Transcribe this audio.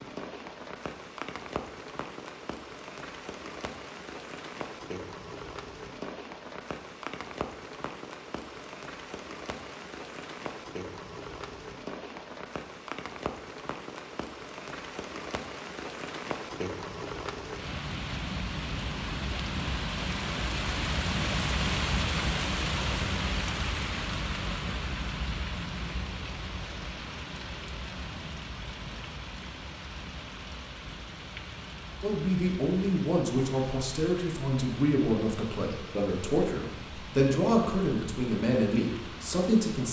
We'll be the only ones which our posterity finds agreeable enough to play, whether torture. Then draw a curtain between the man and me, something to conceal